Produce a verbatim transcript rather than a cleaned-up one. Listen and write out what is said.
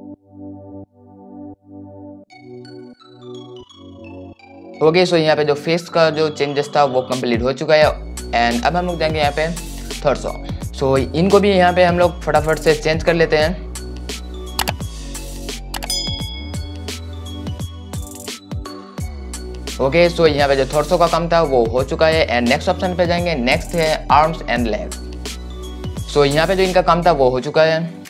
Okay so यहाँ पे जो फेस का जो चेंजेस था वो कंप्लीट हो चुका है एंड अब हम लोग जाएंगे यहाँ पे थर्ड सॉन्ग। सो इनको भी यहाँ पे हम लोग फटाफट से चेंज कर लेते हैं। ओके सो यहाँ पे जो थर्ड सॉन्ग का काम था वो हो चुका है एंड नेक्स्ट ऑप्शन पे जाएंगे। नेक्स्ट है आर्म्स एंड लेग्स। सो यहाँ पे जो इनका काम था वो हो चुका है